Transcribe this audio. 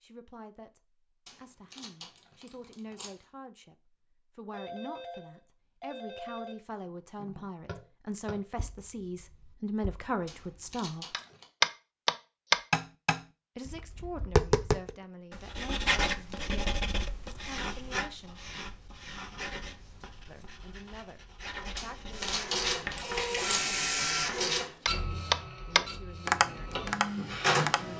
she replied that, as to hanging, she thought it no great hardship, for were it not for that, every cowardly fellow would turn pirate, and so infest the seas, and men of courage would starve. "It is extraordinary," observed Emily, "that no person has yet discounted in the ocean." And another. In fact, there was in which he was no nearer to